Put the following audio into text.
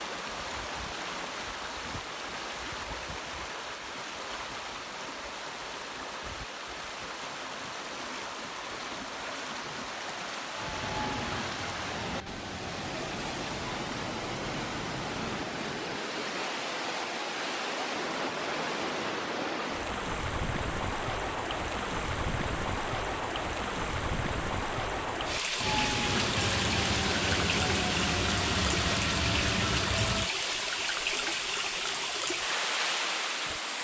(no speech)